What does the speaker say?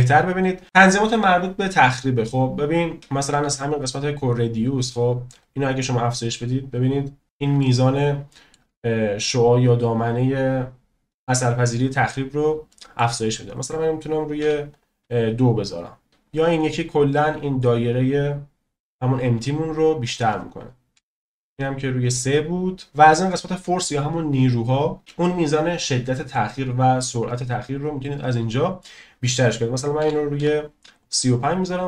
بهتر ببینید تنظیمات مربوط به تخریب. خب ببین مثلا از همین قسمت کوردیوس، خب اینو اگه شما افزایش بدید ببینید این میزان شعاع یا دامنه اثرپذیری تخریب رو افزایش میده. مثلا من میتونم روی 2 بذارم، یا این یکی کلا این دایره همون امتیمون رو بیشتر میکنه. اینم که روی 3 بود. و از این قسمت فورس یا همون نیروها، اون میزان شدت تأخیر و سرعت تأخیر رو میتونید از اینجا بیشترش کنید. مثلا من این رو روی 35 میذارم